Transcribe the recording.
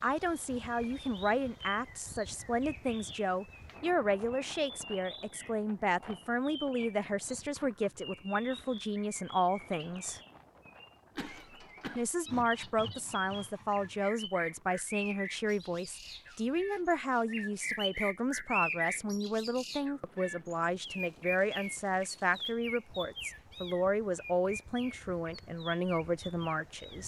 I don't see how you can write and act such splendid things, Joe. You're a regular Shakespeare, exclaimed Beth, who firmly believed that her sisters were gifted with wonderful genius in all things. Mrs. March broke the silence that followed Joe's words by saying in her cheery voice, "Do you remember how you used to play Pilgrim's Progress when you were a little thing?" Was obliged to make very unsatisfactory reports, for Laurie was always playing truant and running over to the Marches.